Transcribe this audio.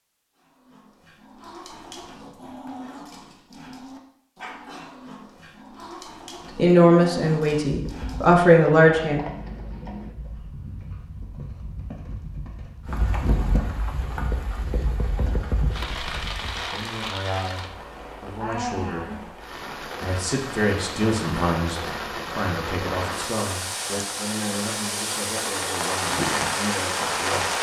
Enormous and weighty, offering a large hand. Over my shoulder, and I sit very still sometimes, trying to take it off the skull.